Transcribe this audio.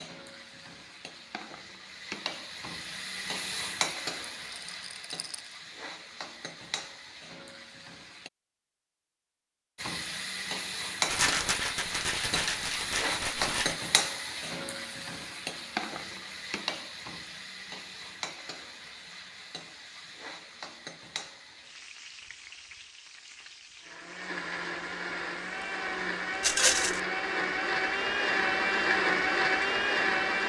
(no speech)